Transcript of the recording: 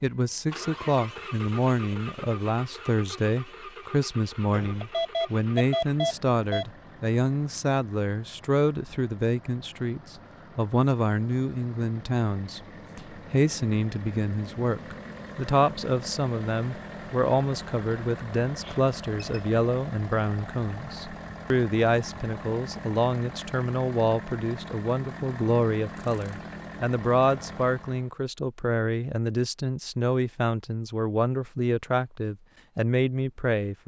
It was 6 o'clock in the morning of last Thursday, Christmas morning, when Nathan Stoddard, a young saddler, strode through the vacant streets of one of our New England towns, hastening to begin his work. The tops of some of them were almost covered with dense clusters of yellow and brown cones. Through the ice pinnacles along its terminal wall produced a wonderful glory of color, and the broad, sparkling crystal prairie and the distant snowy fountains were wonderfully attractive and made me pray for